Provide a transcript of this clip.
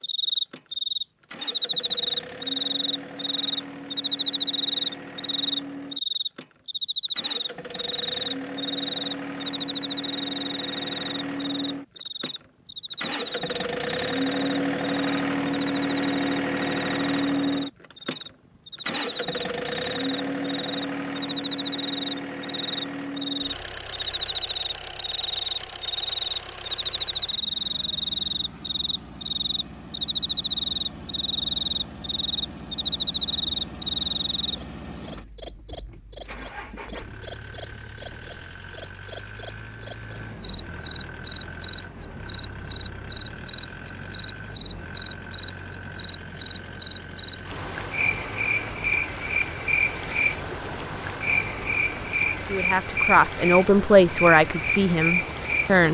He would have to cross an open place where I could see him turn.